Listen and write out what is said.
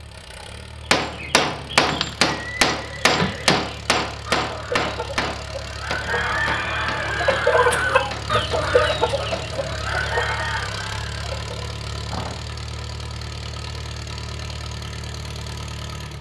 (no speech)